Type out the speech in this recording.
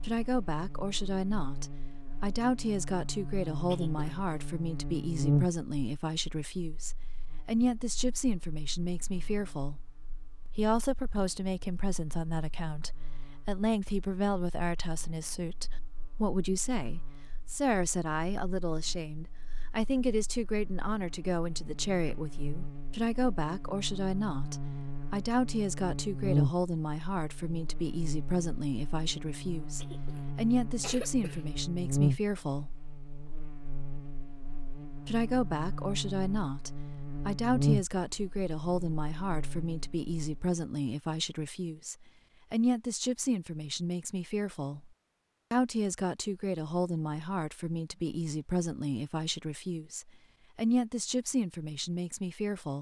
Should I go back, or should I not? I doubt he has got too great a hold in my heart for me to be easy presently if I should refuse. And yet this gypsy information makes me fearful. He also proposed to make him presents on that account. At length he prevailed with Artas in his suit. What would you say? Sir, said I, a little ashamed, I think it is too great an honor to go into the chariot with you. Should I go back, or should I not? I doubt he has got too great a hold in my heart for me to be easy presently if I should refuse. And yet this gypsy information makes me fearful. Should I go back, or should I not? I doubt he has got too great a hold in my heart for me to be easy presently if I should refuse. And yet this gypsy information makes me fearful. I doubt he has got too great a hold in my heart for me to be easy presently if I should refuse. And yet this gypsy information makes me fearful.